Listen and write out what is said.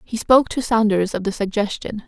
He spoke to Saunders of the suggestion.